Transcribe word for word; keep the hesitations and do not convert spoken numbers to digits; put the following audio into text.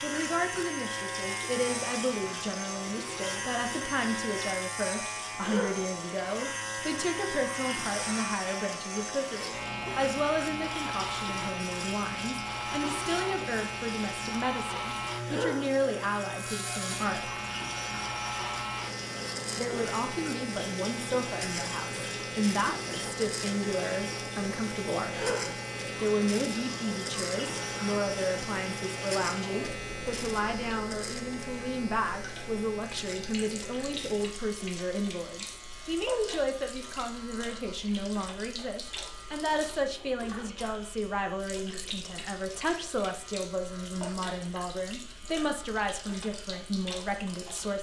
With regard to the mistresses, it is, I believe, generally understood that at the time to which I refer, a hundred years ago, they took a personal part in the higher branches of cookery, as well as in the concoction of homemade wines, and distilling of herbs for domestic medicines, which are nearly allied to the same art. There would often be but one sofa in the house, and that a stiff, angular, uncomfortable article. There were no deep easy chairs, nor other appliances for lounging, for to lie down or even to lean back was a luxury permitted only to old persons or invalids. We may rejoice that these causes of irritation no longer exist, and that if such feelings as jealousy, rivalry, and discontent ever touch celestial bosoms in the modern ballroom, they must arise from different and more recondite sources.